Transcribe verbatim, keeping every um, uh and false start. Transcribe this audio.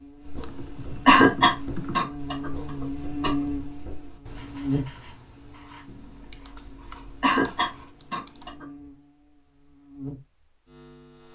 (no speech)